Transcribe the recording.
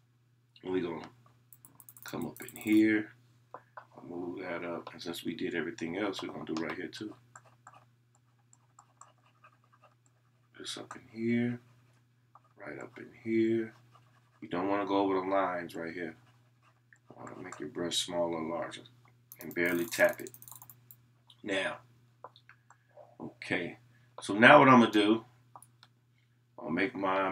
And we're going to come up in here, move that up, and since we did everything else, we're going to do right here too. This up in here, right up in here. You don't want to go over the lines right here. You want to make your brush smaller or larger and barely tap it. Now, okay, so now what I'm going to do, I'll make my